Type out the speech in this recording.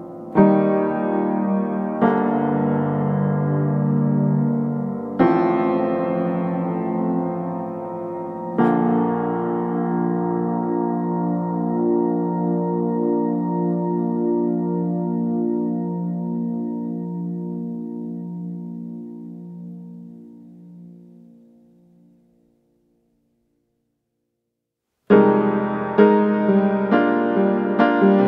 (no speech)